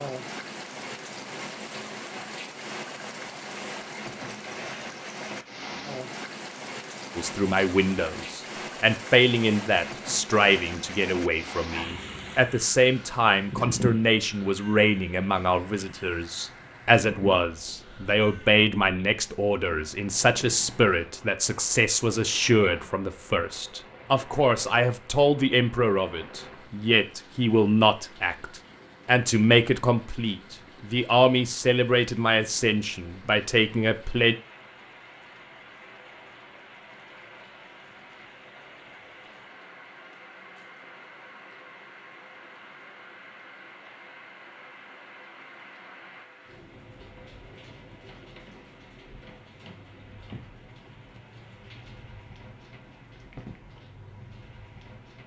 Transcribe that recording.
Was through my windows, and failing in that, striving to get away from me. At the same time, consternation was reigning among our visitors. As it was, they obeyed my next orders in such a spirit that success was assured from the first. Of course, I have told the Emperor of it, yet he will not act. And to make it complete, the army celebrated my ascension by taking a pledge.